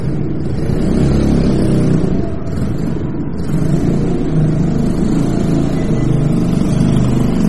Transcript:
(no speech)